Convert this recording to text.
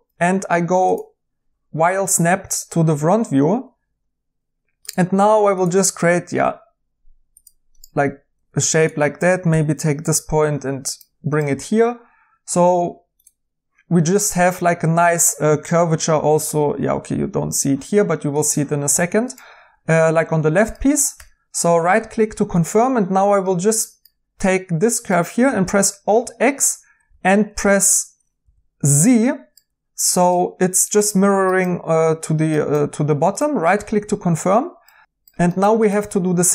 and I go while snapped to the front view. And now I will just create, like a shape like that. Maybe take this point and bring it here. So we just have like a nice curvature also. Yeah, okay, you don't see it here, but you will see it in a second. Like on the left piece. So right click to confirm, and now I will just take this curve here and press Alt X and press Z. So it's just mirroring to the bottom. Right click to confirm. And now we have to do the